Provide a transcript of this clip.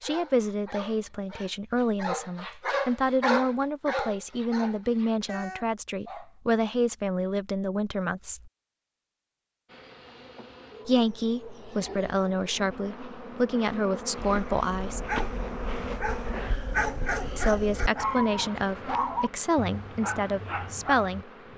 She had visited the Hayes plantation early in the summer and thought it a more wonderful place even than the big mansion on Tradd Street, where the Hayes family lived in the winter months. "Yankee," whispered Eleanor sharply, looking at her with scornful eyes. Sylvia's explanation of excelling instead of spelling